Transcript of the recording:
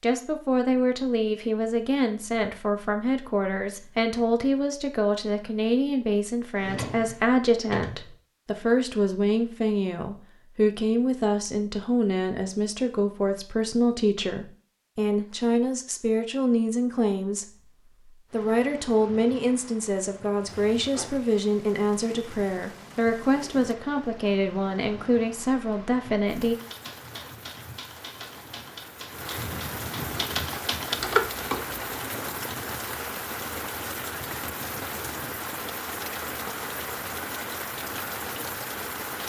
Just before they were to leave, he was again sent for from headquarters and told he was to go to the Canadian base in France as adjutant. The first was Wang Fengyu, who came with us into Honan as Mr. Goforth's personal teacher. In China's Spiritual Needs and Claims, the writer told many instances of God's gracious provision in answer to prayer. The request was a complicated one, including several definite details.